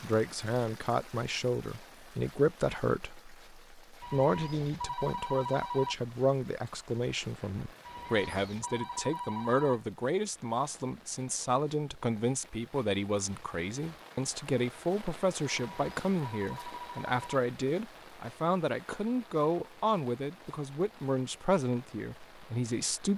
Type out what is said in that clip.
Drake's hand caught my shoulder in a grip that hurt. Nor did he need to point toward that which had wrung the exclamation from him. Great heavens, did it take the murder of the greatest Moslem since Saladin to convince people that he wasn't crazy? And to get a full professorship by coming here, and after I did, I found that I couldn't go on with it because Whitburn's president here, and he's a stupid